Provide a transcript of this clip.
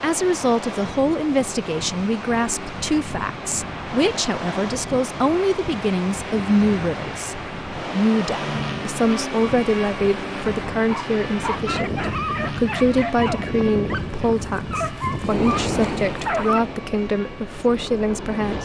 As a result of the whole investigation, we grasped 2 facts, which, however, disclose only the beginnings of new riddles. Yuda. The sums already levied for the current year insufficient. Concluded by decreeing a poll tax upon each subject throughout the kingdom of 4 shillings per head.